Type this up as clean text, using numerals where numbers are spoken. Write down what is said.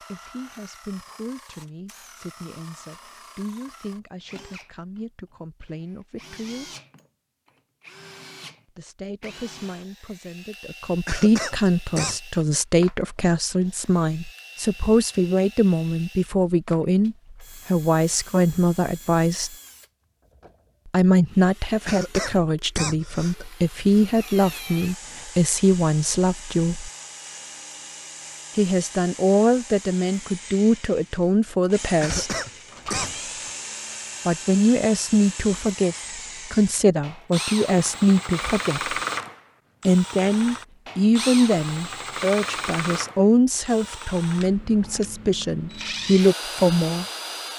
If he has been cruel to me, Sydney answered, do you think I should have come here to complain of it to you? The state of his mind presented a complete contrast to the state of Catherine's mind. Suppose we wait a moment before we go in, her wise grandmother advised. I might not have had the courage to leave him if he had loved me as he once loved you. He has done all that a man could do to atone for the past. But when you ask me to forgive, consider what you asked me to forget. And then, even then, urged by his own self-tormenting suspicion, he looked for more.